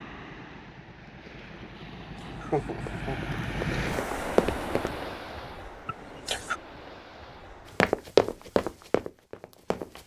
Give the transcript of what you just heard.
(no speech)